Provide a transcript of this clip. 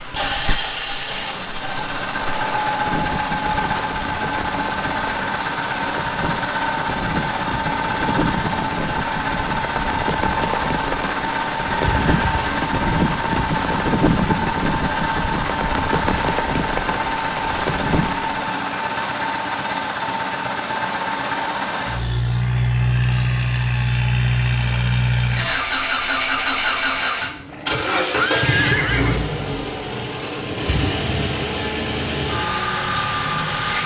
(no speech)